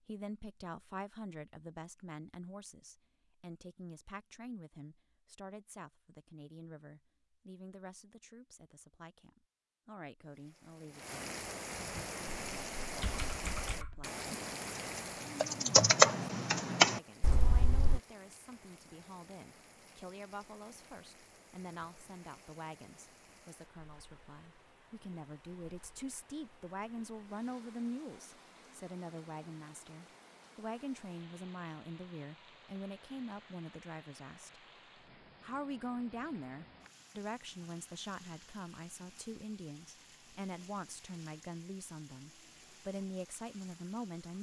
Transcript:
He then picked out 500 of the best men and horses, and taking his pack train with him, started south for the Canadian River, leaving the rest of the troops at the supply camp. "All right, Cody, I'll leave it I know that there is something to be hauled in. Kill your buffaloes first, and then I'll send out the wagons," was the colonel's reply. "We can never do it. It's too steep. The wagons will run over the mules," said another wagon master. The wagon train was a mile in the rear, and when it came up, one of the drivers asked, "How are we going down there?" Direction whence the shot had come, I saw 2 Indians, and at once turned my gun loose on them. But in the excitement of the moment, I